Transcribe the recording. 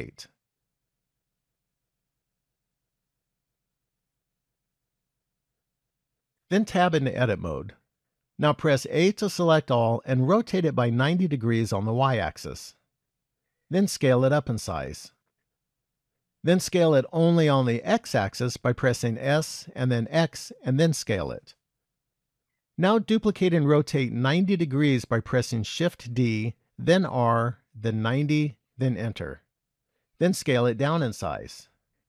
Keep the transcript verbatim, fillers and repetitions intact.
eight. Then tab into Edit Mode. Now press A to select all and rotate it by ninety degrees on the Y-axis. Then scale it up in size. Then scale it only on the X-axis by pressing S and then X and then scale it. Now duplicate and rotate ninety degrees by pressing Shift D, then R, then ninety, then Enter. Then scale it down in size.